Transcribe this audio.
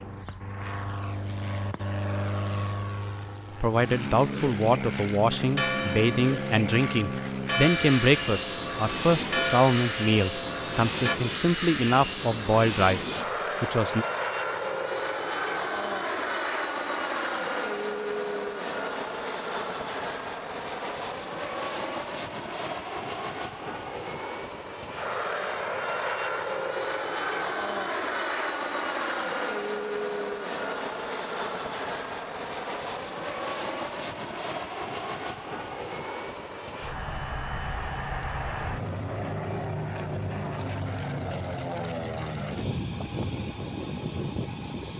provided doubtful water for washing, bathing, and drinking. Then came breakfast, our first government meal, consisting simply enough of boiled rice, which was